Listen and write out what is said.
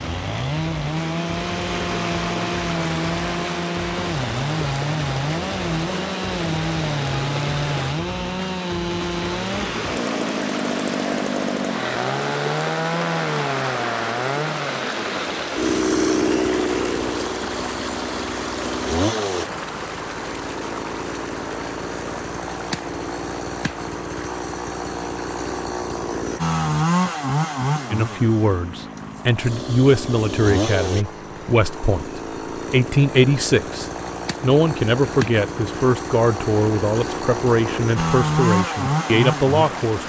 In a few words, entered U.S. Military Academy, West Point, 1886. No one can ever forget his first guard tour with all its preparation and perspiration. He ate up the law course